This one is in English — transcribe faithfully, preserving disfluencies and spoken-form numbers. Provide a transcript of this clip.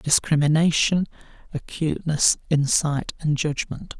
discrimination, acuteness, insight and judgment.